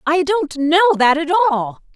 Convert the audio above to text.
I don't know that at all.